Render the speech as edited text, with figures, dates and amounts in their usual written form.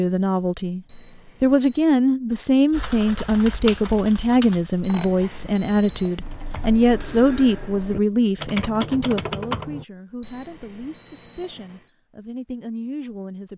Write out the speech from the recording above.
the novelty. There was again the same faint, unmistakable antagonism in voice and attitude, and yet so deep was the relief in talking to a fellow creature who hadn't the least suspicion of anything unusual in his